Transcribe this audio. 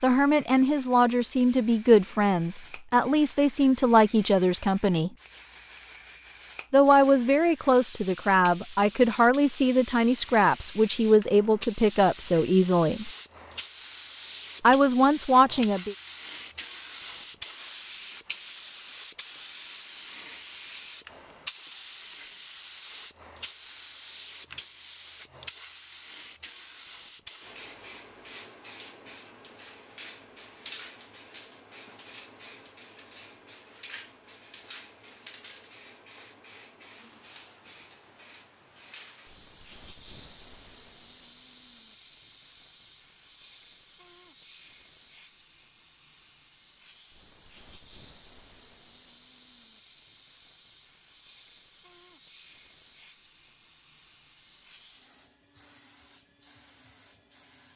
The hermit and his lodger seemed to be good friends. At least they seemed to like each other's company. Though I was very close to the crab, I could hardly see the tiny scraps which he was able to pick up so easily. I was once watching a big